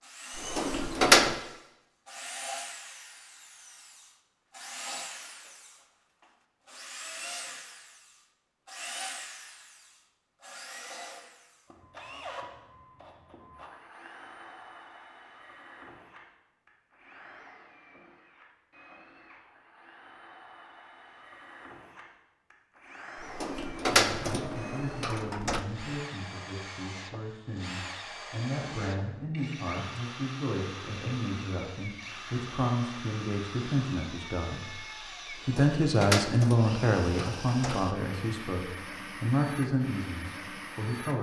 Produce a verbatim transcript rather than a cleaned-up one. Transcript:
And that brand, IndyCar, has rejoiced at any interruption which promised to engage the attention of his daughter. He bent his eyes involuntarily upon the father as he spoke, and marked his uneasiness, for he colored